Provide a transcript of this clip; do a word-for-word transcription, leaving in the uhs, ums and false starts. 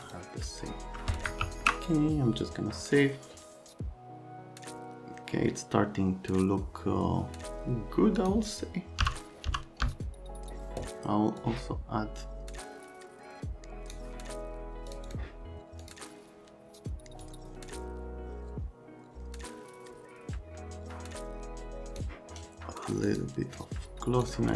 have the same. Okay, I'm just gonna save. Okay, it's starting to look uh, good, I will say. I'll also add a little bit of glossiness.